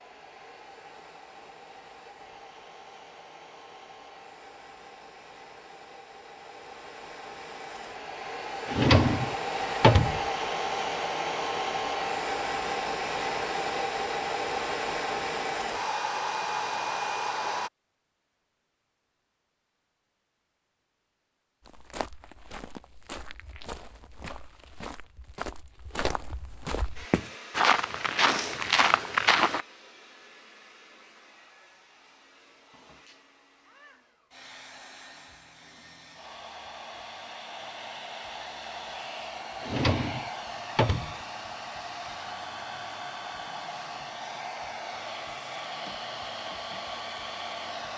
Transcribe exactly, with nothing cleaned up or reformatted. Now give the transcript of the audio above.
(no speech)